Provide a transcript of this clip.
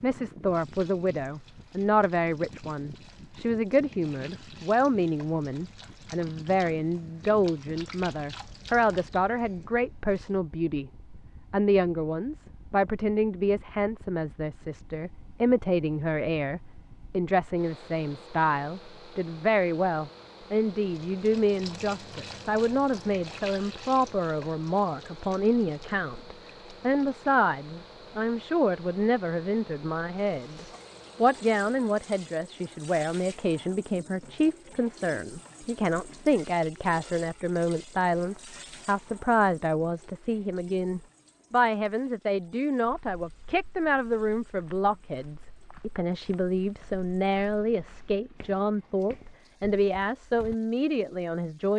Mrs. Thorpe was a widow, and not a very rich one. She was a good-humoured, well-meaning woman, and a very indulgent mother. Her eldest daughter had great personal beauty, and the younger ones, by pretending to be as handsome as their sister, imitating her air, in dressing in the same style, did very well. Indeed, you do me injustice. I would not have made so improper a remark upon any account, and besides, I am sure it would never have entered my head. What gown and what headdress she should wear on the occasion became her chief concern. You cannot think, added Catherine after a moment's silence, how surprised I was to see him again. By heavens, if they do not, I will kick them out of the room for blockheads. And as she believed so narrowly escape John Thorpe, and to be asked so immediately on his joining